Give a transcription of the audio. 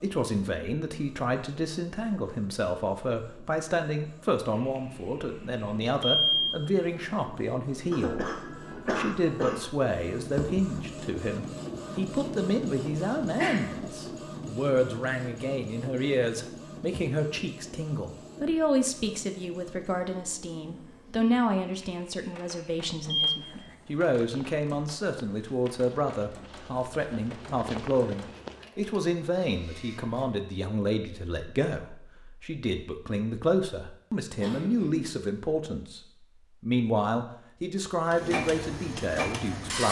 It was in vain that he tried to disentangle himself of her by standing first on one foot and then on the other, and veering sharply on his heel. She did but sway as though hinged to him. "He put them in with his own hands." The words rang again in her ears, making her cheeks tingle. "But he always speaks of you with regard and esteem, though now I understand certain reservations in his manner." He rose and came uncertainly towards her brother, half threatening, half imploring. It was in vain that he commanded the young lady to let go. She did but cling the closer, promised him a new lease of importance. Meanwhile, he described in greater detail the Duke's flight.